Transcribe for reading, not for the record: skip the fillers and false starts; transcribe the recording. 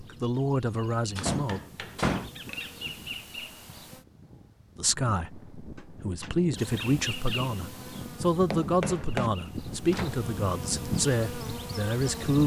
the lord of a rising smoke. The sky, who is pleased if it reacheth Pegana, so that the gods of Pegana, speaking to the gods, say, there is cool